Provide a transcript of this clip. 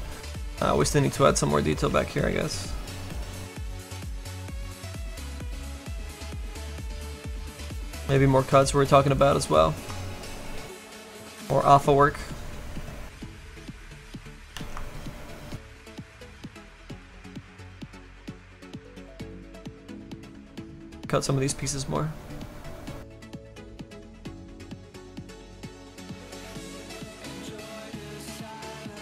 We still need to add some more detail back here, I guess. Maybe more cuts we're talking about as well. More alpha work. Cut some of these pieces more.